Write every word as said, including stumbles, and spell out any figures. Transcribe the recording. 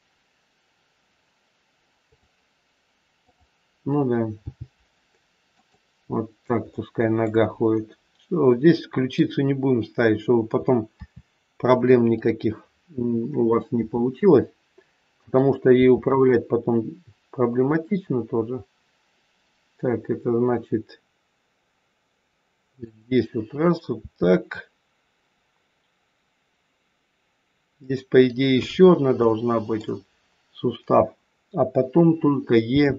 Ну да. Вот так пускай нога ходит. Все, здесь ключицу не будем ставить, чтобы потом проблем никаких у вас не получилось. Потому что ей управлять потом проблематично тоже. Так, это значит здесь вот раз, вот так. Здесь по идее еще одна должна быть вот сустав. А потом только Е.